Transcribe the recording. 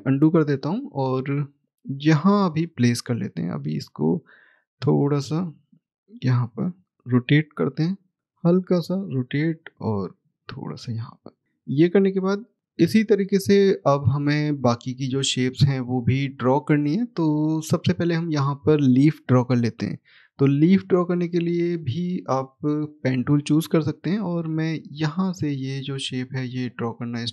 Undo कर देता हूँ और यहाँ अभी प्लेस कर लेते हैं। अभी इसको थोड़ा सा यहाँ पर रोटेट करते हैं, हल्का सा रोटेट और थोड़ा सा यहाँ पर। ये करने के बाद इसी तरीके से अब हमें बाकी की जो शेप्स हैं वो भी ड्रॉ करनी है। तो सबसे पहले हम यहाँ पर लीफ ड्रॉ कर लेते हैं। तो लीफ ड्रॉ करने के लिए भी आप पेन टूल चूज़ कर सकते हैं और मैं यहाँ से ये जो शेप है ये ड्रॉ करना